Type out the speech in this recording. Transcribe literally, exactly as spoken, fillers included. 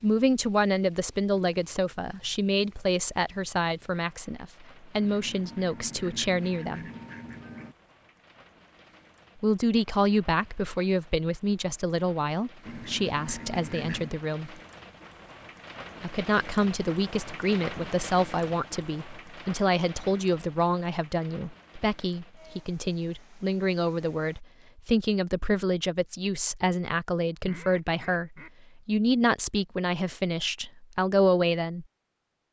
Moving to one end of the spindle-legged sofa, she made place at her side for Maxineff, and motioned Noakes to a chair near them. "Will duty call you back before you have been with me just a little while?" she asked as they entered the room. "I could not come to the weakest agreement with the self I want to be, until I had told you of the wrong I have done you. Becky," he continued, lingering over the word, thinking of the privilege of its use as an accolade conferred by her, "you need not speak when I have finished. I'll go away then."